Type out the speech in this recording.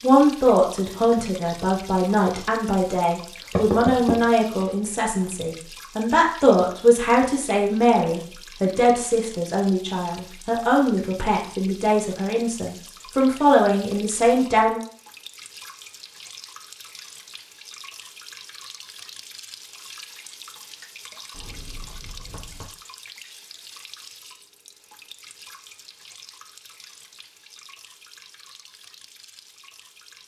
One thought had haunted her both by night and by day, with monomaniacal incessancy, and that thought was how to save Mary, her dead sister's only child, her own little pet in the days of her innocence, from following in the same